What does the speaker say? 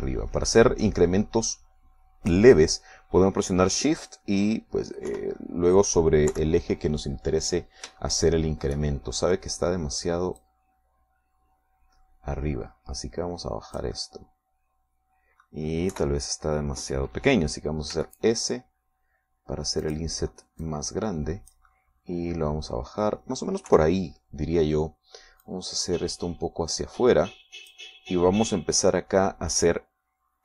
arriba. Para hacer incrementos leves podemos presionar Shift y pues luego sobre el eje que nos interese hacer el incremento. Sabe que está demasiado arriba, así que vamos a bajar esto. Y tal vez está demasiado pequeño, así que vamos a hacer S para hacer el inset más grande. Y lo vamos a bajar más o menos por ahí, diría yo. Vamos a hacer esto un poco hacia afuera. Y vamos a empezar acá a hacer